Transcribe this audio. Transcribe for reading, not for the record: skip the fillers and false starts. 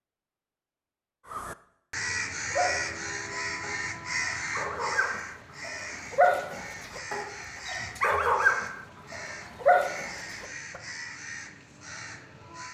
(no speech)